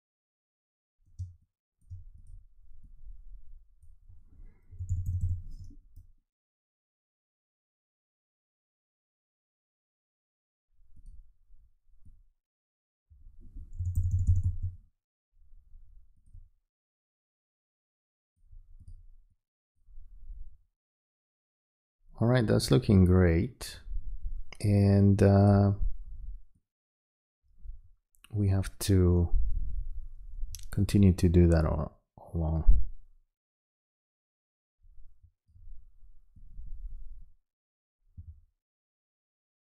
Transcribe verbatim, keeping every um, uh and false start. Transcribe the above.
All right, that's looking great. And uh, we have to continue to do that all along.